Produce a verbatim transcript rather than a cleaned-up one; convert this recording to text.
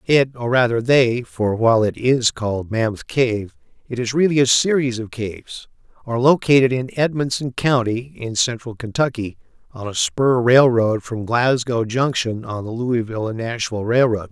It, or rather they, for while it is called Mammoth Cave, it is really a series of caves, are located in Edmonson County in central Kentucky on a spur railroad from Glasgow Junction on the Louisville and Nashville Railroad.